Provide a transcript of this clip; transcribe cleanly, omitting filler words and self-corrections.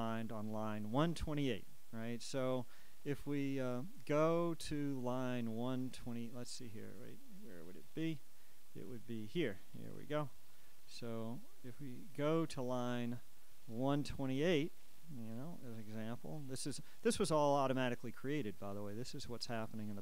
find on line 128, right? So if we go to line 120, let's see here, wait, where would it be? It would be here. Here we go. So if we go to line 128, you know, as an example, this was all automatically created, by the way. This is what's happening in the